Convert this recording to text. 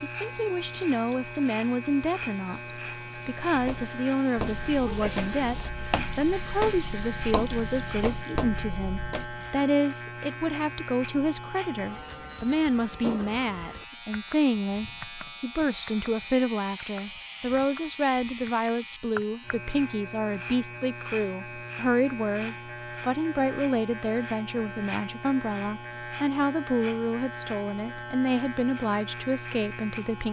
He simply wished to know if the man was in debt or not, because if the owner of the field was in debt, then the produce of the field was as good as eaten to him. That is, it would have to go to his creditors. The man must be mad, and saying this, he burst into a fit of laughter. The rose is red, the violet's blue, the Pinkies are a beastly crew. Hurried words. Button Bright related their adventure with the magic umbrella, and how the Boolooroo had stolen it, and they had been obliged to escape into the Pink